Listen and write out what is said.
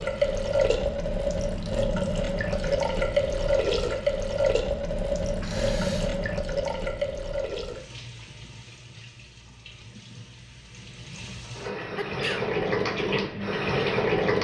(no speech)